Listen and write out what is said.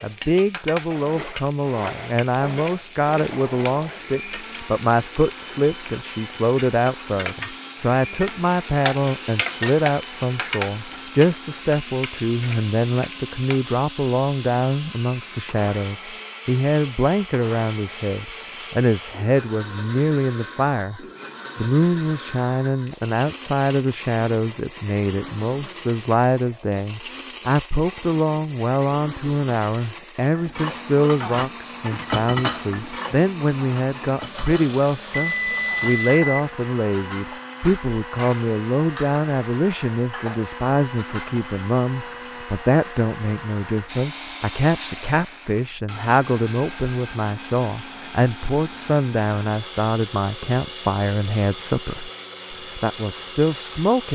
A big double loaf come along, and I most got it with a long stick, but my foot slipped and she floated out further. So I took my paddle and slid out from shore, just a step or two, and then let the canoe drop along down amongst the shadows. He had a blanket around his head, and his head was nearly in the fire. The moon was shining, and outside of the shadows it made it most as light as day. I poked along well on to an hour, everything still as rock and sound asleep. Then when we had got pretty well stuffed, we laid off and lazied. People would call me a low-down abolitionist and despise me for keeping mum, but that don't make no difference. I catched a catfish and haggled him open with my saw, and towards sundown I started my campfire and had supper. That was still smoking.